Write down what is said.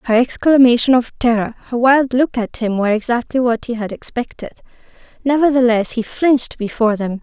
Her exclamation of terror, her wild look at him were exactly what he had expected. Nevertheless, he flinched before them.